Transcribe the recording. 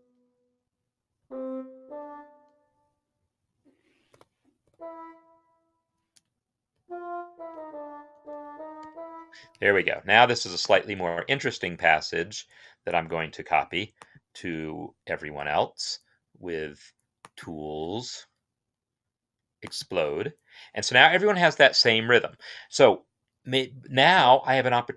There we go. Now this is a slightly more interesting passage that I'm going to copy to everyone else with tools, explode. And so now everyone has that same rhythm. So now I have an opportunity